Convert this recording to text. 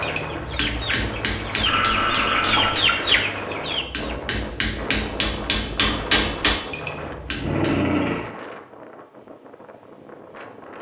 (no speech)